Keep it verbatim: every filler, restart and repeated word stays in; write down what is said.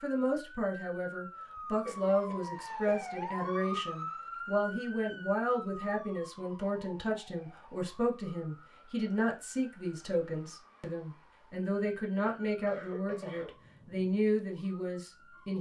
For the most part, however, Buck's love was expressed in adoration. While he went wild with happiness when Thornton touched him or spoke to him, he did not seek these tokens for them, and though they could not make out the words of it, they knew that he was